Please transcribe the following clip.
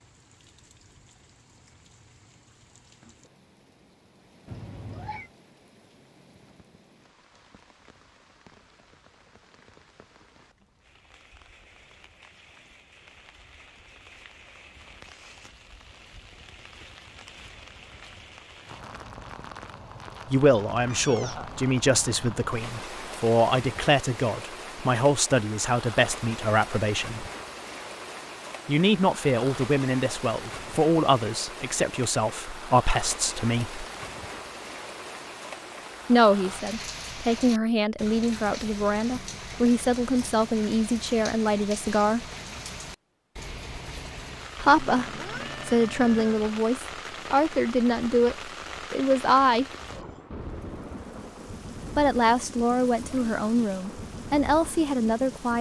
You will, I am sure, do me justice with the Queen, for I declare to God, my whole study is how to best meet her approbation. You need not fear all the women in this world, for all others, except yourself, are pests to me. No, he said, taking her hand and leading her out to the veranda, where he settled himself in an easy chair and lighted a cigar. Papa, said a trembling little voice, Arthur did not do it. It was I. But at last Laura went to her own room, and Elsie had another quiet